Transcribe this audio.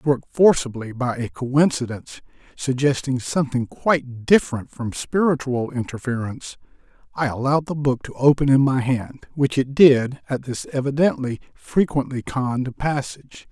worked forcibly by a coincidence, suggesting something quite different from spiritual interference, I allowed the book to open in my hand, which it did at this evidently frequently conned passage.